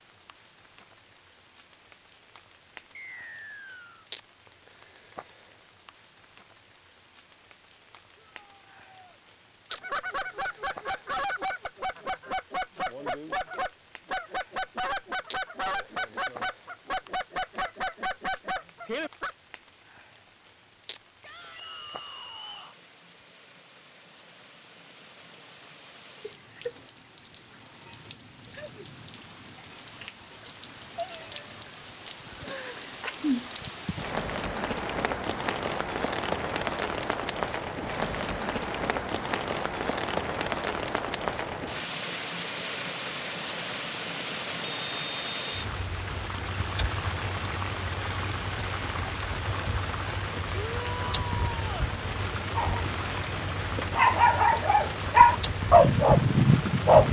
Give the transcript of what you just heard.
One dude. Hit him.